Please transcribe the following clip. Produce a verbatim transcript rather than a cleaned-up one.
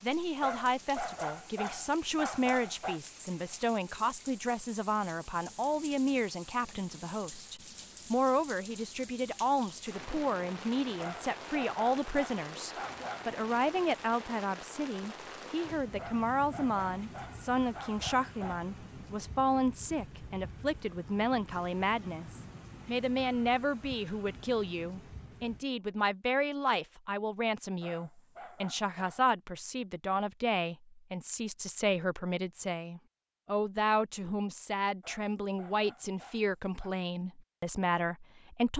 Then he held high festival, giving sumptuous marriage feasts and bestowing costly dresses of honor upon all the emirs and captains of the host. Moreover, he distributed alms to the poor and needy and set free all the prisoners. But arriving at Al-Tabab city, he heard that Kamar al-Zaman, son of King Shahriman, was fallen sick and afflicted with melancholy madness. "May the man never be who would kill you! Indeed, with my very life I will ransom you." And Shahrazad perceived the dawn of day and ceased to say her permitted say. O thou to whom sad trembling wights in fear complain this matter, and